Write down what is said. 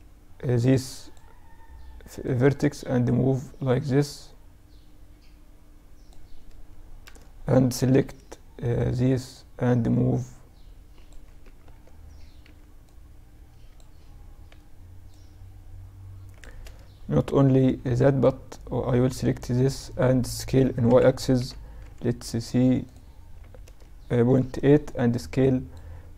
this vertex and move like this, and select this and move not only that, but I will select this and scale in y-axis. Let's see 0.8 and scale